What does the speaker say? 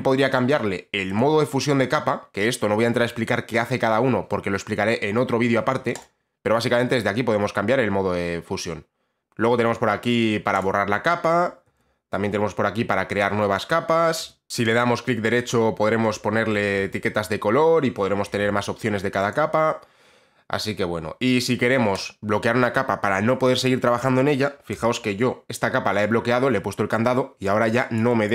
Podría cambiarle el modo de fusión de capa, que esto no voy a entrar a explicar qué hace cada uno porque lo explicaré en otro vídeo aparte, pero básicamente desde aquí podemos cambiar el modo de fusión. Luego tenemos por aquí para borrar la capa, también tenemos por aquí para crear nuevas capas. Si le damos clic derecho podremos ponerle etiquetas de color y podremos tener más opciones de cada capa. Así que bueno, y si queremos bloquear una capa para no poder seguir trabajando en ella, fijaos que yo esta capa la he bloqueado, le he puesto el candado y ahora ya no me deja